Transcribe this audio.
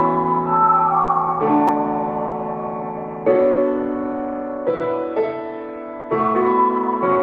(no speech)